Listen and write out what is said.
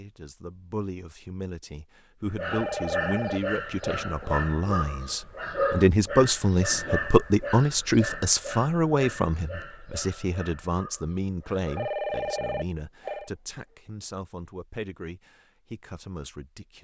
as the bully of humility, who had built his windy reputation upon lies, and in his boastfulness had put the honest truth as far away from him as if he had advanced the mean claim, there is no meaner, to tack himself onto a pedigree he cut a most ridiculous